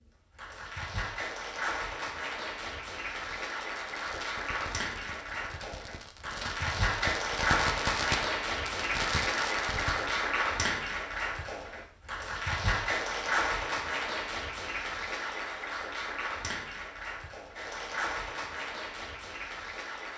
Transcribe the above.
(no speech)